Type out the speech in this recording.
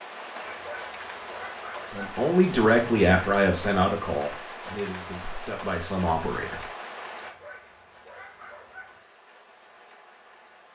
And only directly after I have sent out a call, it has been picked up by some operator.